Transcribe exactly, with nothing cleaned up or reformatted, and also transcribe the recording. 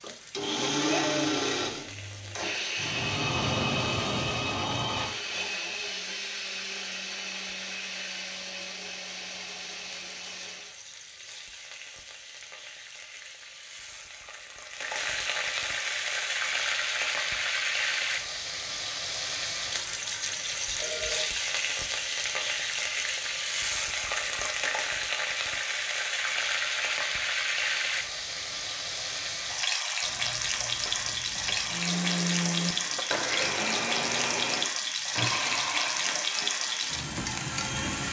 (no speech)